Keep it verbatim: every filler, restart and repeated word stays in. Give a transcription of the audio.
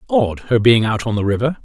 Odd, her being out on the river.